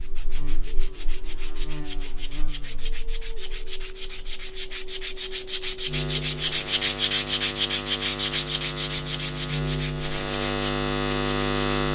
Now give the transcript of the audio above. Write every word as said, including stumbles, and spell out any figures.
(no speech)